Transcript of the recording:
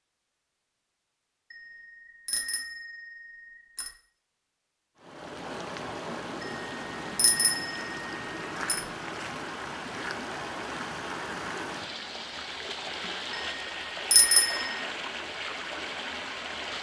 (no speech)